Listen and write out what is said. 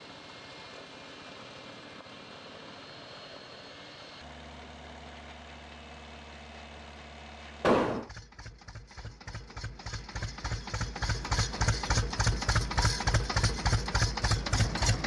(no speech)